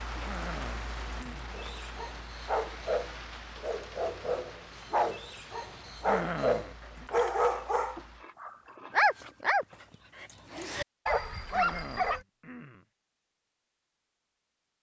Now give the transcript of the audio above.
(no speech)